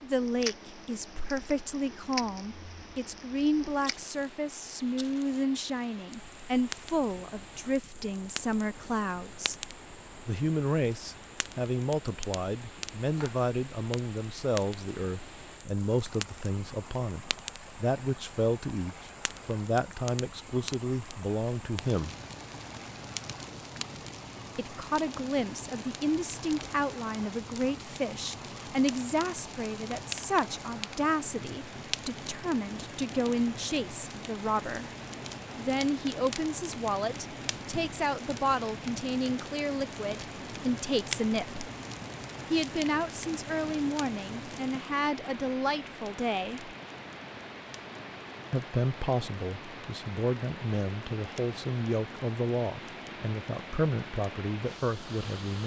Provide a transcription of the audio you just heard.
The lake is perfectly calm, its green-black surface smooth and shining, and full of drifting summer clouds. The human race, having multiplied, men divided among themselves the earth and most of the things upon it. That which fell to each, from that time exclusively belonged to him. It caught a glimpse of the indistinct outline of a great fish, and, exasperated at such audacity, determined to go in chase of the robber. Then he opens his wallet, takes out the bottle containing clear liquid, and takes a nip. He had been out since early morning, and had a delightful day. Have been possible to subordinate men to the wholesome yoke of the law, and without permanent property the earth would have remained